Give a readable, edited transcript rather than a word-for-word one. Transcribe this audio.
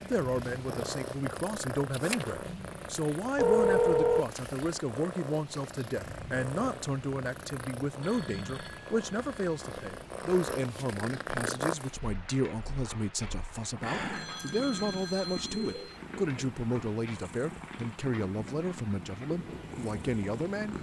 There are men with the St. Louis Cross who don't have any bread. So why run after the cross at the risk of working oneself to death and not turn to an activity with no danger which never fails to pay? Those enharmonic passages which my dear uncle has made such a fuss about, there's not all that much to it. Couldn't you promote a lady's affair and carry a love letter from a gentleman like any other man?